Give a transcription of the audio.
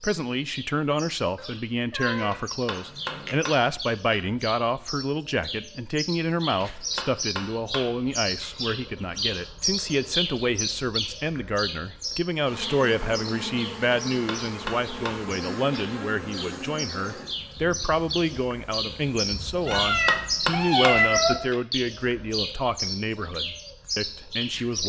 Presently she turned on herself and began tearing off her clothes, and at last, by biting, got off her little jacket, and taking it in her mouth, stuffed it into a hole in the ice where he could not get it. Since he had sent away his servants and the gardener, giving out a story of having received bad news and his wife going away to London where he would join her, they're probably going out of England and so on, he knew well enough that there would be a great deal of talk in the neighborhood, and she was